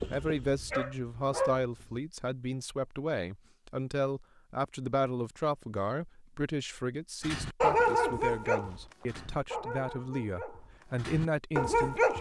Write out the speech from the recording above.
Every vestige of hostile fleets had been swept away, until, after the Battle of Trafalgar, British frigates ceased practice with their guns. It touched that of Leah, and in that instant